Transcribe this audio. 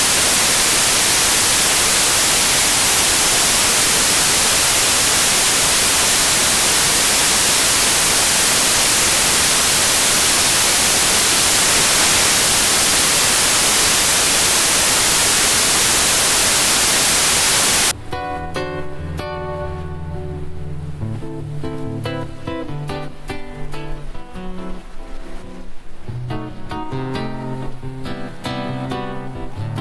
(no speech)